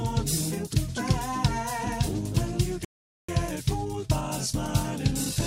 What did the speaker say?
(no speech)